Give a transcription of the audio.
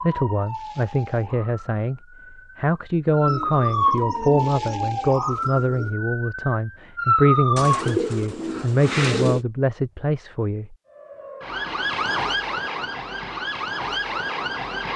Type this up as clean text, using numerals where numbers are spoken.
"Little one," I think I hear her saying, "how could you go on crying for your poor mother when God was mothering you all the time and breathing life into you and making the world a blessed place for you?"